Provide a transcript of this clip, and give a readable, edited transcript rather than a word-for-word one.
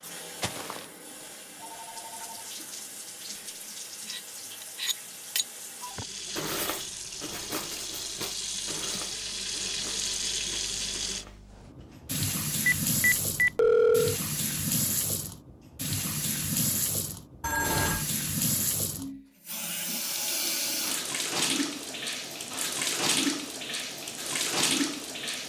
(no speech)